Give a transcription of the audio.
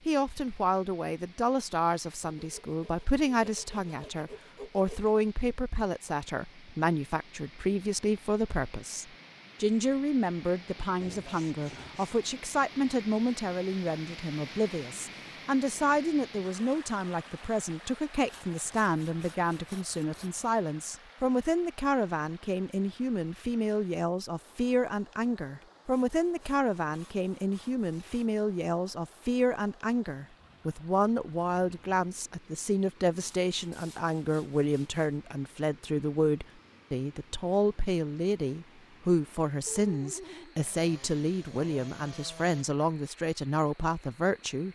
He often whiled away the dullest hours of Sunday school by putting out his tongue at her or throwing paper pellets at her, manufactured previously for the purpose. Ginger remembered the pangs of hunger, of which excitement had momentarily rendered him oblivious, and deciding that there was no time like the present, took a cake from the stand and began to consume it in silence. From within the caravan came inhuman female yells of fear and anger. With one wild glance at the scene of devastation and anger, William turned and fled through the wood. The tall, pale lady, who, for her sins, essayed to lead William and his friends along the straight and narrow path of virtue,